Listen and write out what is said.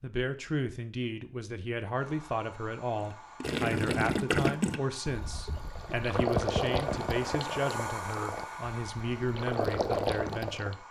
The bare truth, indeed, was that he had hardly thought of her at all, either at the time or since, and that he was ashamed to base his judgment of her on his meager memory of their adventure.